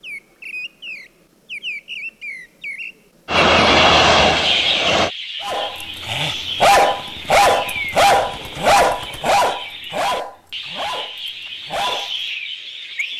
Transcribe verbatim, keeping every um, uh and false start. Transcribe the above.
(no speech)